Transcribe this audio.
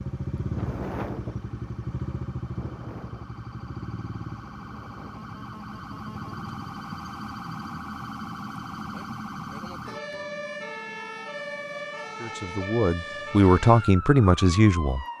Of the wood, we were talking pretty much as usual.